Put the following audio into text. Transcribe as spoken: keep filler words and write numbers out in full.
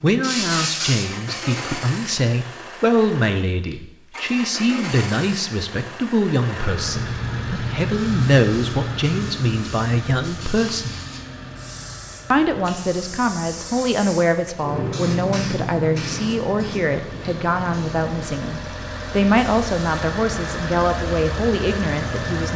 When I asked James, he could only say, "Well, my lady, she seemed a nice, respectable young person, but heaven knows what James means by a young person." Find at once that his comrades, wholly unaware of its fall, when no one could either see or hear it, had gone on without missing him. They might also mount their horses and gallop away wholly ignorant that he was